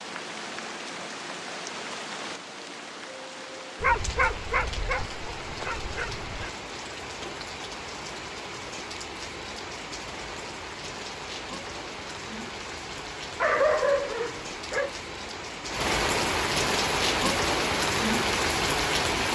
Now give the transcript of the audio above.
(no speech)